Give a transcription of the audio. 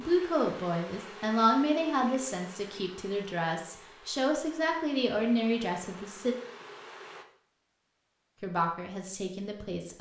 Blue Coat Boys, and long may they have the sense to keep to their dress, show us exactly the ordinary dress of the city. Knickerbocker has taken the place